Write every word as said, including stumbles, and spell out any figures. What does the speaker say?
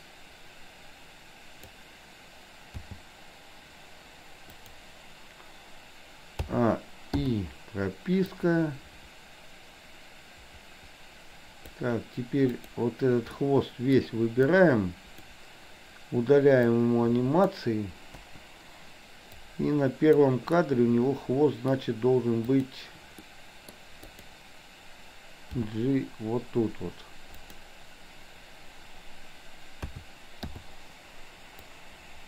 А, и прописка. Так, теперь вот этот хвост весь выбираем. Удаляем ему анимации. И на первом кадре у него хвост, значит, должен быть G вот тут вот.